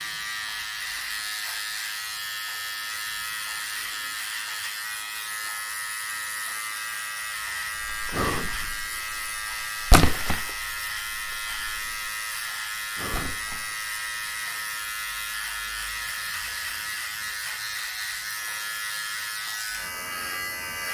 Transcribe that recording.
(no speech)